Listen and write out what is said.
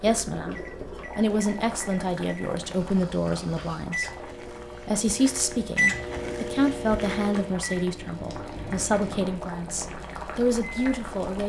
Yes, madame, and it was an excellent idea of yours to open the doors and the blinds. As he ceased speaking, the Count felt the hand of Mercedes tremble, with a supplicating glance. There was a beautiful array